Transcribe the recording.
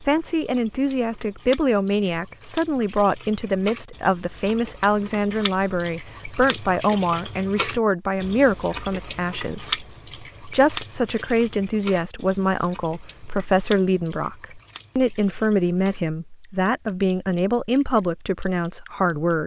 fancy and enthusiastic bibliomaniac suddenly brought into the midst of the famous Alexandrian library, burnt by Omar and restored by a miracle from its ashes. Just such a crazed enthusiast was my uncle, Professor Liedenbrock. An infirmity met him, that of being unable in public to pronounce hard words.